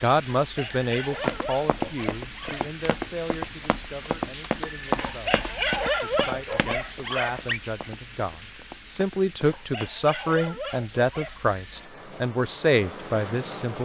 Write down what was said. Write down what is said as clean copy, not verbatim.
God must have been able to call a few who, in their failure to discover any good in themselves, to fight against the wrath and judgment of God, simply took to the suffering and death of Christ and were saved by this simple